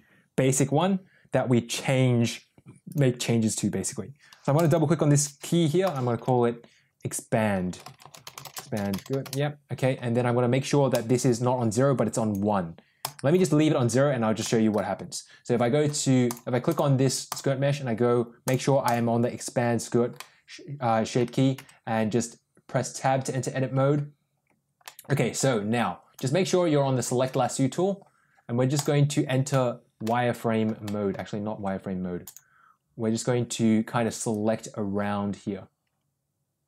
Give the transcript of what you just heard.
basic one that we make changes to basically. So I'm going to double click on this key here. I'm going to call it expand. Expand, good, yep, okay. And then I'm going to make sure that this is not on 0, but it's on 1. Let me just leave it on 0 and I'll just show you what happens. So if I click on this skirt mesh and I go, make sure I am on the expand skirt shape key and just press tab to enter edit mode. Okay, so now just make sure you're on the select lasso tool and we're just going to enter wireframe mode. Actually, not wireframe mode. We're just going to kind of select around here.